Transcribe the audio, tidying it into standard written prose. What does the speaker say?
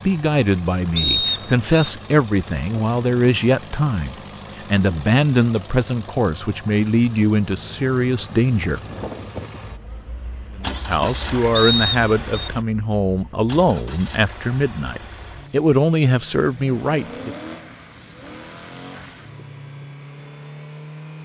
Be guided by me, confess everything while there is yet time, and abandon the present course which may lead you into serious danger. In this house you are in the habit of coming home alone after midnight. It would only have served me right